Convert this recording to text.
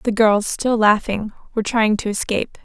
The girls, still laughing, were trying to escape.